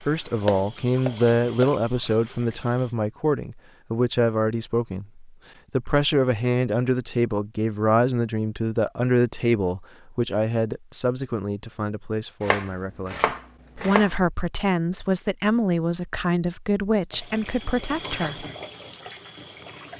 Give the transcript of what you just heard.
First of all came the little episode from the time of my courting, of which I have already spoken. The pressure of a hand under the table gave rise in the dream to the under the table, which I had subsequently to find a place for in my recollection. One of her pretends was that Emily was a kind of good witch and could protect her.